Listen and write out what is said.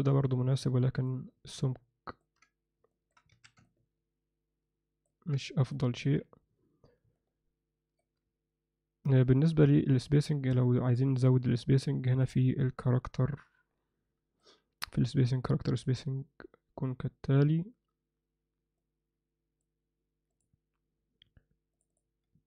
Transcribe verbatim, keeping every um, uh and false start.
ده برضو مناسب، ولكن السمك مش افضل شيء. بالنسبة للسبيسنج، لو عايزين نزود السبيسنج هنا في الكاركتر، في السبيسنج كاركتر سبيسنج يكون كالتالي.